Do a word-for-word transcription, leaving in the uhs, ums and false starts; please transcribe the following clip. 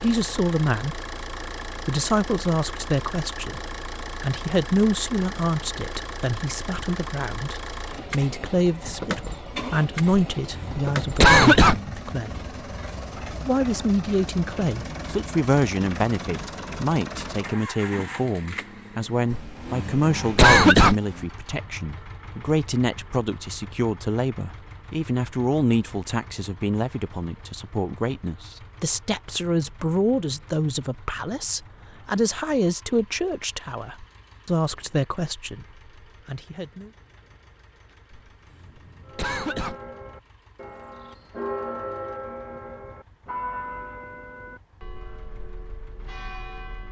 Jesus saw the man. The disciples asked their question, and he had no sooner answered it than he spat on the ground, made clay of the spittle, and anointed the eyes of the blind with the clay. Why this mediating clay? Such reversion and benefit might take a material form, as when, by commercial guidance and military protection, a greater net product is secured to labour, even after all needful taxes have been levied upon it to support greatness. The steps are as broad as those of a palace, and as high as to a church tower. Asked their question, and he had no...